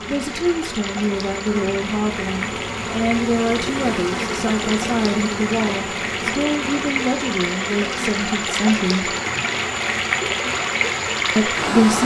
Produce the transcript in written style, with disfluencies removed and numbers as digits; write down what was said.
There's a tombstone near that little old hogline, and there are 2 others, side by side into the wall, still even legible in the late 17th century. But